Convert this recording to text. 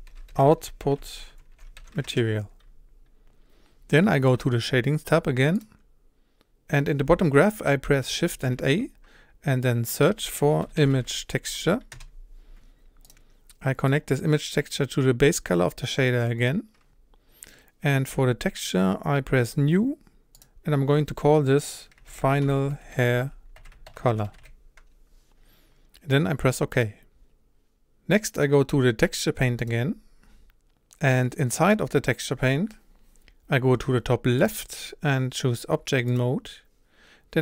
output material. Then I go to the shadings tab again, and in the bottom graph I press Shift and A and then search for image texture. I connect this image texture to the base color of the shader again, and for the texture I press New, and I'm going to call this Final Hair Color. Then I press OK. Next I go to the texture paint again, and inside of the texture paint I go to the top left and choose Object Mode.